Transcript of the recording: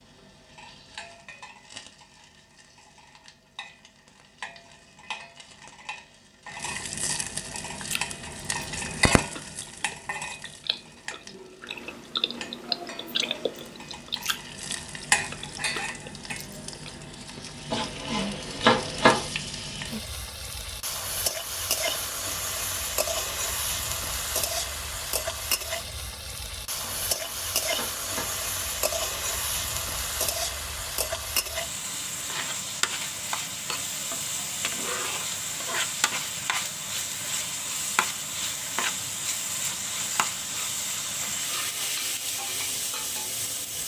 (no speech)